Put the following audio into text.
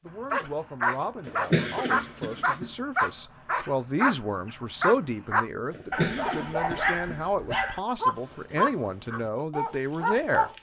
The worms welcomed Robin and Ellie always close to the surface, while these worms were so deep in the earth that Peter couldn't understand how it was possible for anyone to know that they were there.